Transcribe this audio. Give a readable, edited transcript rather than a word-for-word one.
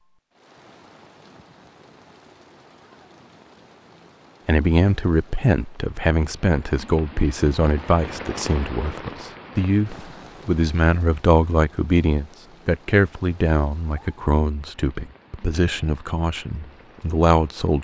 And he began to repent of having spent his gold pieces on advice that seemed worthless. The youth, with his manner of dog-like obedience, got carefully down like a crone stooping. A position of caution, and the loud soldier